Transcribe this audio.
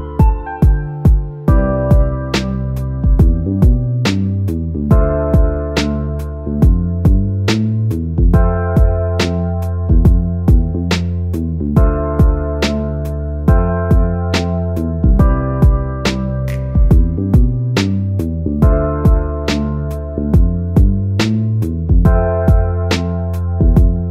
(no speech)